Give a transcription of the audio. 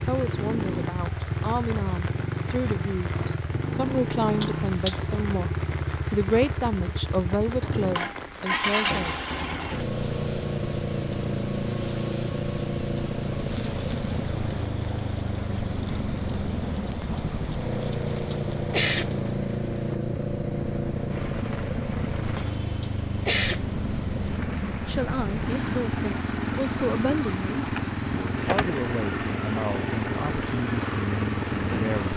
Poets wandered about, arm in arm, through the booths. Some reclined upon beds of moss, to the great damage of velvet clothes and curled hair. Shall I, his daughter, also abandon you? Farther away from the mouth and the opportunity to remain between the